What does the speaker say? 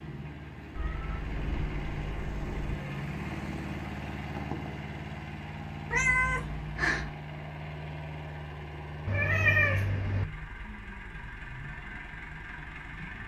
(no speech)